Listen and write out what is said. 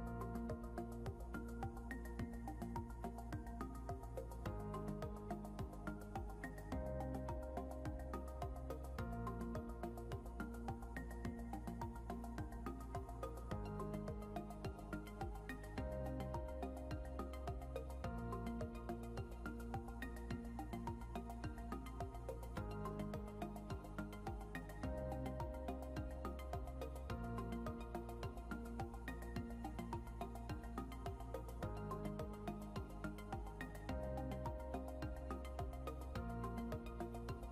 (no speech)